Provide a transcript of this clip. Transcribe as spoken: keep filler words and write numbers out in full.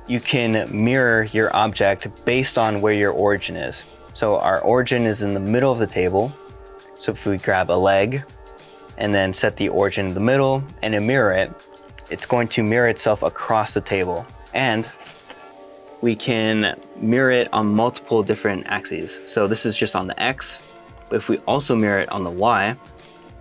you can mirror your object based on where your origin is. So our origin is in the middle of the table. So if we grab a leg and then set the origin in the middle and then mirror it, it's going to mirror itself across the table. And we can mirror it on multiple different axes. So this is just on the X, but if we also mirror it on the Y,